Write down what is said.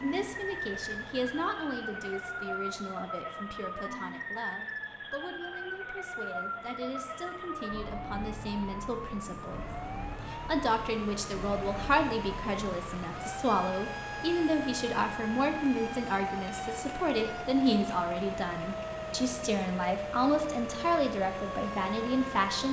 In this vindication, he has not only deduced the original of it from pure Platonic love, but would willingly persuade that it is still continued upon the same mental principles; a doctrine which the world will hardly be credulous enough to swallow, even though he should offer more convincing arguments to support it than he has already done. Do you stare in life almost entirely directed by vanity and fashion?